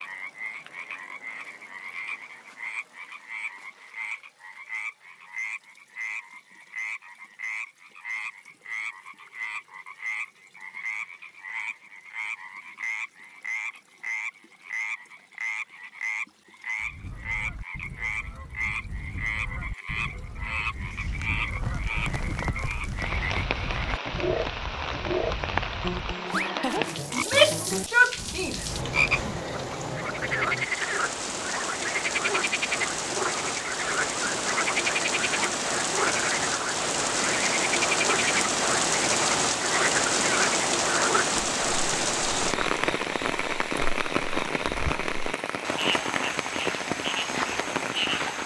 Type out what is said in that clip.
(no speech)